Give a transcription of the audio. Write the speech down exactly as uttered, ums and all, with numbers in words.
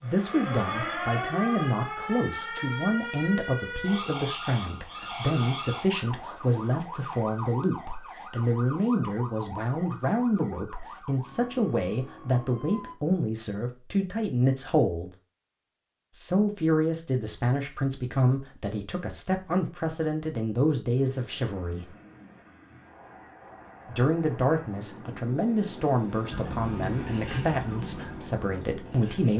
This was done by tying a knot close to one end of a piece of the strand, then sufficient was left to form the loop, and the remainder was wound round the rope in such a way that the weight only served to tighten its hold. So furious did the Spanish prince become that he took a step unprecedented in those days of chivalry. During the darkness a tremendous storm burst upon them, and the combatants separated.